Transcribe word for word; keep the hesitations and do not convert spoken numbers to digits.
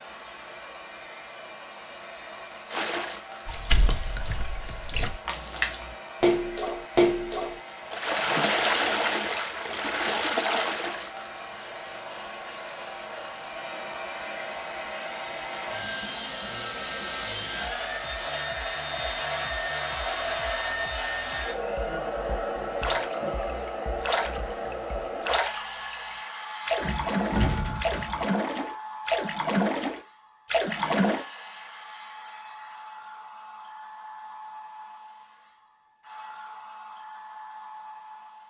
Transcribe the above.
(no speech)